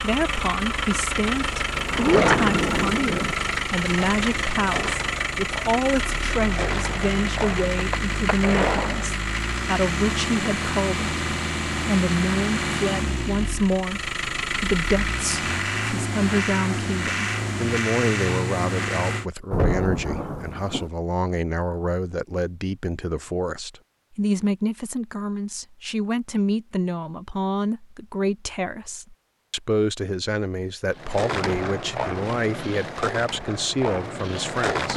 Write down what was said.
Thereupon he stamped 3 times upon the earth, and the magic palace, with all its treasures, vanished away into the nothingness out of which he had called it, and the gnome fled once more to the depths of his underground kingdom. In the morning they were routed out with early energy and hustled along a narrow road that led deep into the forest. In these magnificent garments she went to meet the gnome upon the great terrace. Exposed to his enemies that poverty which in life he had perhaps concealed from his friends.